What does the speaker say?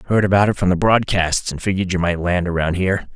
Heard about it from the broadcasts and figured you might land around here.